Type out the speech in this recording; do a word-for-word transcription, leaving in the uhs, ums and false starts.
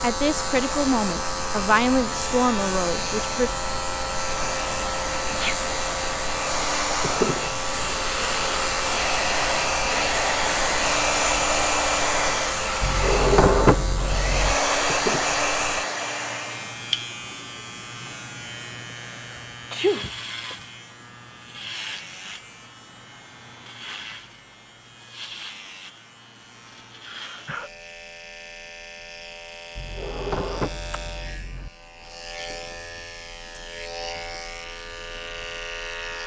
At this critical moment, a violent storm arose, which pre- Phew.